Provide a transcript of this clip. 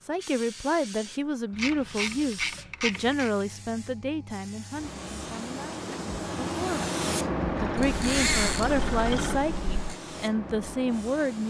Psyche replied that he was a beautiful youth who generally spent the daytime in hunting on the mountains. The Greek name for a butterfly is Psyche, and the same word